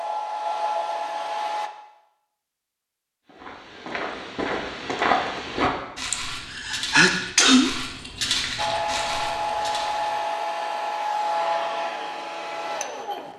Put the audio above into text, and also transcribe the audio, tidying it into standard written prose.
(no speech)